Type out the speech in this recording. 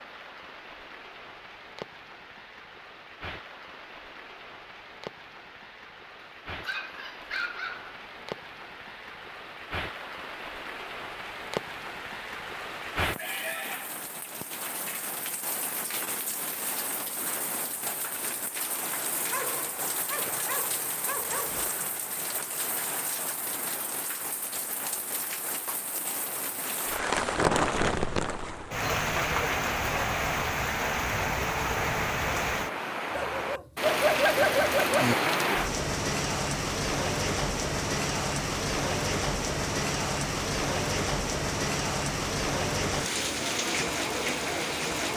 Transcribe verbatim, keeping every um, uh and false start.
(no speech)